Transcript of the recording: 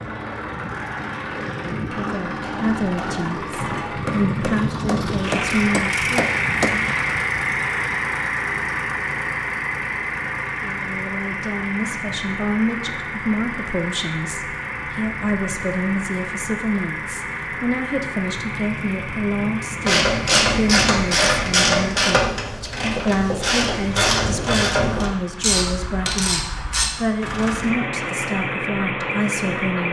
other teeth and constantly to down this fashion bondage of my proportions. Here I whispered in his ear for several minutes. When I had finished, he gave me a long step, then finished and my feet. At last, he displayed upon his jaw was bright enough, but it was not the spark of light I saw burning